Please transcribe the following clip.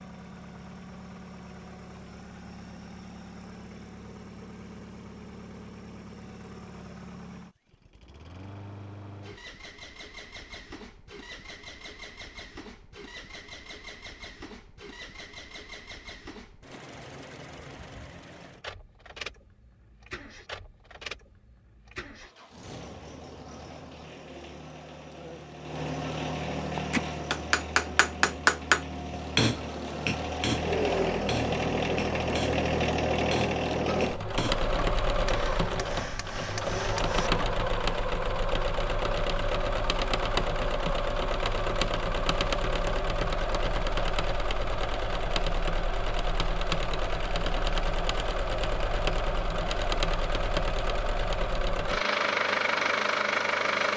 (no speech)